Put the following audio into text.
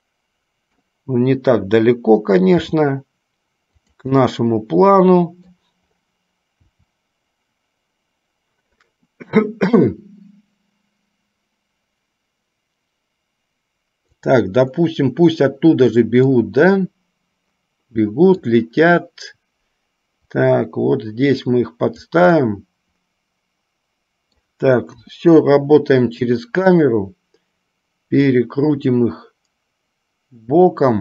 Ну, не так далеко, конечно, к нашему плану. Так, допустим, пусть оттуда же бегут, да? Бегут, летят. Так, вот здесь мы их подставим. Так, все, работаем через камеру. Перекрутим их боком.